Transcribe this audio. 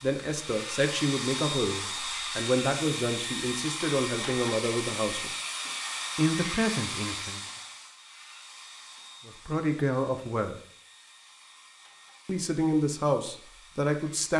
Then Esther said she would make up her room, and when that was done, she insisted on helping her mother with the housework. In the present instance, the prodigal of wealth, sitting in this house, that I could stand